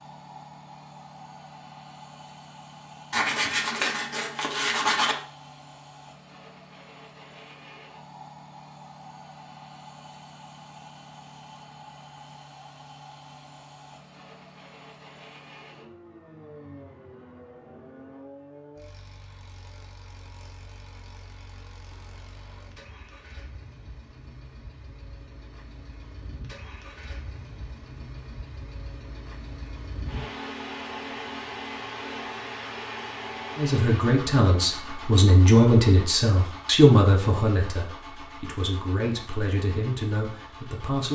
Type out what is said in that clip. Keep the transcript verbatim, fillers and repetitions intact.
Of her great talents was an enjoyment in itself. Ask your mother for her letter. It was a great pleasure to him to know that the parcel